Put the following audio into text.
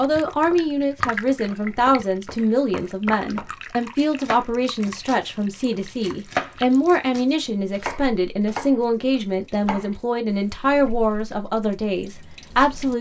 although Army units have risen from thousands to millions of men, and fields of operations stretch from sea to sea, and more ammunition is expended in a single engagement than was employed in entire wars of other days, absolute